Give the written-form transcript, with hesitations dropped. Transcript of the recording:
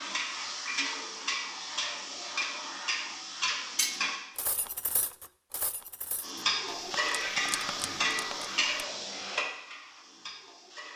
(no speech)